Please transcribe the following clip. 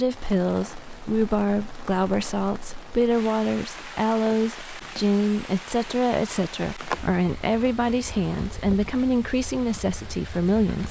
pills, rhubarb, Glauber salts, bitter waters, aloes, gin, etc., etc., are in everybody's hands and become an increasing necessity for millions.